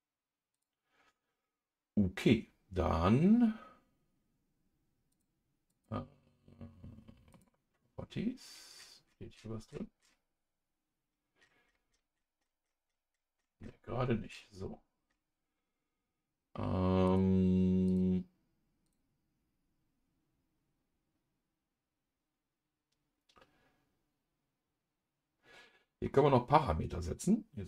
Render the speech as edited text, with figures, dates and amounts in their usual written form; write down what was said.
Okay, dann Properties. Steht hier was drin? Nee, gerade nicht. So. Hier können wir noch Parameter setzen. Jetzt